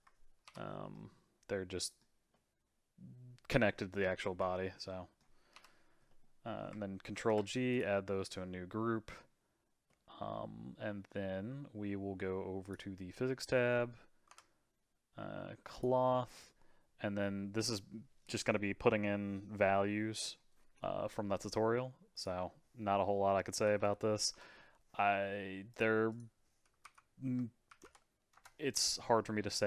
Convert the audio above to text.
They're just connected to the actual body. So, and then Control G, add those to a new group. And then we will go over to the Physics tab, Cloth, and then this is just going to be putting in values from that tutorial. So not a whole lot I could say about this. It's hard for me to say